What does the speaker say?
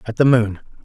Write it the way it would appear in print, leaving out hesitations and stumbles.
at the moon.